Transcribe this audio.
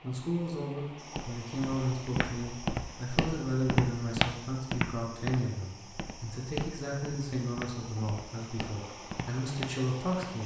When school was over and we came out into a field, I felt it rather good in myself not to be proud to any of them, and to take exactly the same notice of them all as before, and Mr. Chilopowsky